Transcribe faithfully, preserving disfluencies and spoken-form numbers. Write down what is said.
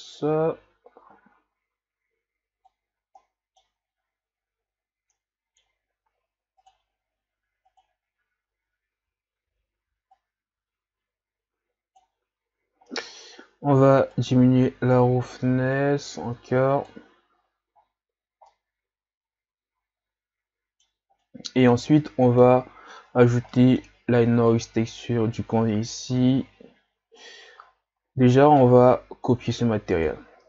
So on va diminuer la roughness encore. Et ensuite, on va ajouter la noise texture du convoi ici. Déjà, on va copier ce matériel.